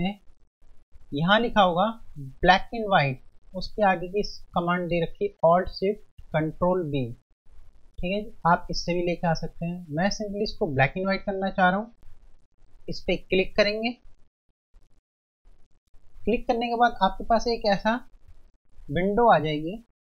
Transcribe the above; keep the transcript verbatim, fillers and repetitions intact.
यहाँ लिखा होगा ब्लैक एंड वाइट, उसके आगे की कमांड दे रखी ऑल्ट शिफ्ट कंट्रोल बी। ठीक है, आप इससे भी लेके आ सकते हैं। मैं सिंपली इसको ब्लैक एंड वाइट करना चाह रहा हूँ। इस पर क्लिक करेंगे। क्लिक करने के बाद आपके पास एक ऐसा विंडो आ जाएगी